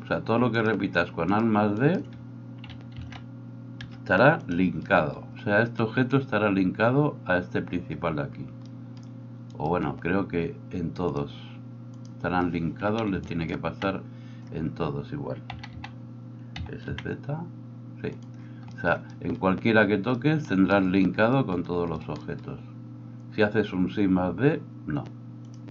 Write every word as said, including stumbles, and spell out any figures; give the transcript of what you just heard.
O sea, todo lo que repitas con al más d estará linkado. O sea, este objeto estará linkado a este principal de aquí. O bueno, creo que en todos estarán linkados, les tiene que pasar en todos igual. S Z, sí. O sea, en cualquiera que toques tendrán linkado con todos los objetos. Si haces un sí más d, no.